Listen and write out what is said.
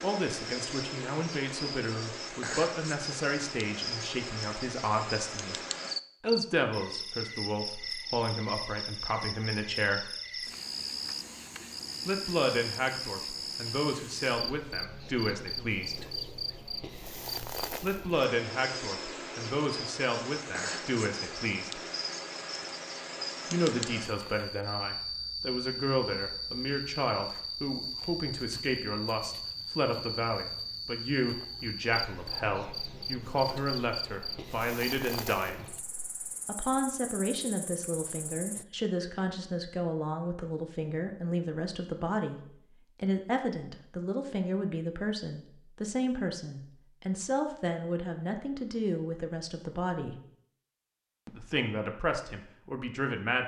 All this, against which he now inveighed so bitterly, was but a necessary stage in shaping out his odd destiny. "Els devils," cursed the wolf, hauling him upright and propping him in a chair. "Let Blood and Hagthorpe, and those who sailed with them, do as they pleased. Let Blood and Hagthorpe, and those who sailed with them, do as they pleased. You know the details better than I. There was a girl there, a mere child, who, hoping to escape your lust, fled up the valley. But you jackal of hell, you caught her and left her, violated and dying." Upon separation of this little finger, should this consciousness go along with the little finger and leave the rest of the body, it is evident the little finger would be the person, the same person, and self then would have nothing to do with the rest of the body. The thing that oppressed him, or be driven mad